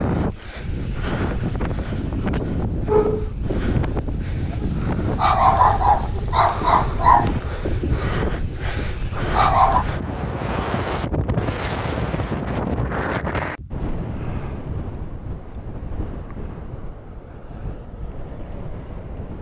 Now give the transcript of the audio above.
(no speech)